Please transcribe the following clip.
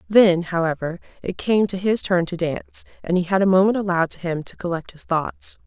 Then, however, it came to his turn to dance, and he had a moment allowed to him to collect his thoughts.